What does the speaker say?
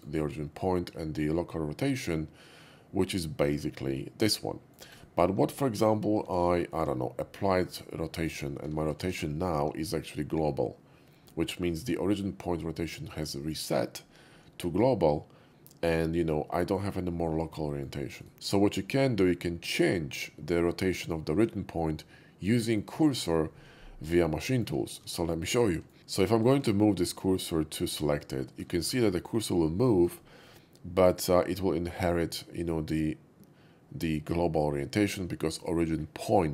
the origin point and the local rotation, which is basically this one. But what, for example, I don't know, applied rotation, and my rotation now is actually global, which means the origin point rotation has reset to global, and you know, I don't have any more local orientation. So what you can do, you can change the rotation of the origin point using cursor via machine tools. So let me show you. So if I'm going to move this cursor to selected, you can see that the cursor will move, but it will inherit, you know, the global orientation, because origin point